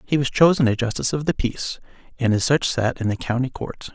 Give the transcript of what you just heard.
He was chosen a justice of the peace, and as such sat in the county court.